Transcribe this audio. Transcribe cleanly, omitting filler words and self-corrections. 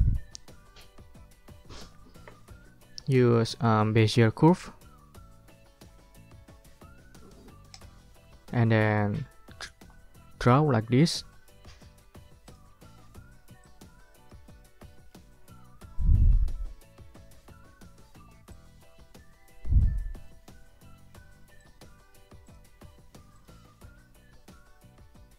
use Bezier curve, and then draw like this.